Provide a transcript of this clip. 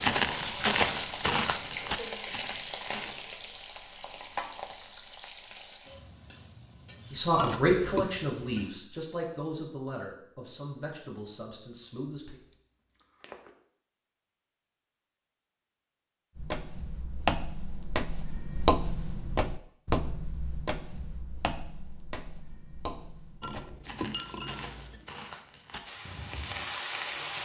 He saw a great collection of leaves, just like those of the letter, of some vegetable substance smooth as paper.